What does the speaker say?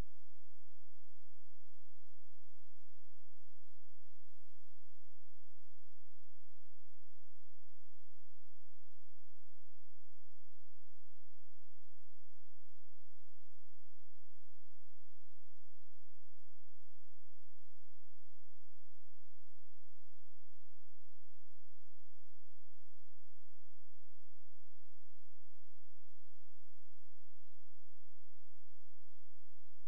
(no speech)